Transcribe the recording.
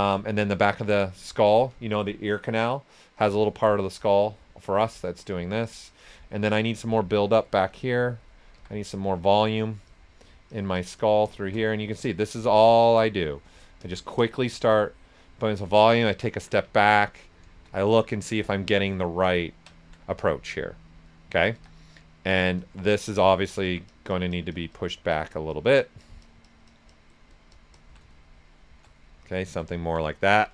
And then the back of the skull, you know, the ear canal has a little part of the skull for us that's doing this. And then I need some more build up back here. I need some more volume in my skull through here. And you can see this is all I do. I just quickly start putting some volume. I take a step back. I look and see if I'm getting the right approach here. Okay. And this is obviously going to need to be pushed back a little bit. Okay, something more like that.